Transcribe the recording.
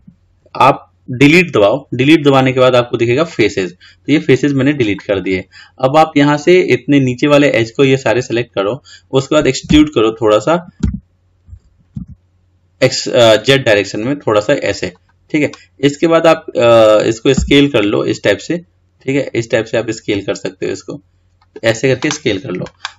आप डिलीट दबाओ, डिलीट दबाने के बाद आपको दिखेगा फेसेस, तो ये फेसेस मैंने डिलीट कर दिए। अब आप यहाँ से इतने नीचे वाले एज को ये सारे सेलेक्ट करो, उसके बाद एक्सट्रूड करो थोड़ा सा जेड डायरेक्शन में, थोड़ा सा ऐसे, ठीक है। इसके बाद आप इसको स्केल कर लो इस टाइप से, ठीक है, इस टाइप से आप स्केल कर सकते हो, इसको ऐसे करके स्केल कर लो।